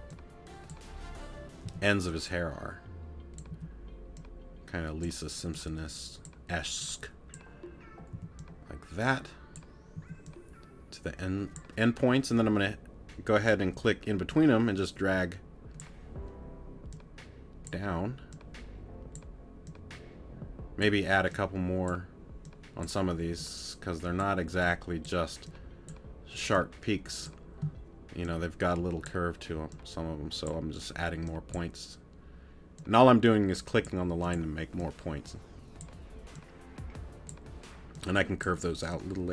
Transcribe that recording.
ends of his hair are. Kind of Lisa Simpson-esque. Like that. To the end points, and then I'm going to go ahead and click in between them and just drag down. Maybe add a couple more on some of these, because they're not exactly just sharp peaks. You know, they've got a little curve to them, some of them, so I'm just adding more points. And all I'm doing is clicking on the line to make more points. And I can curve those out a little later.